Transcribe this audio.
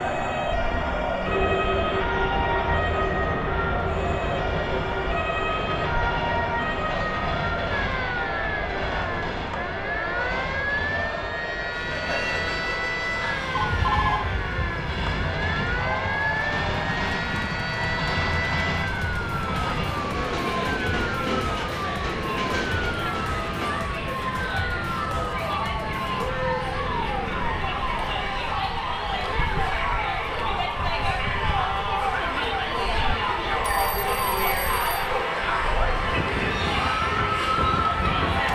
(no speech)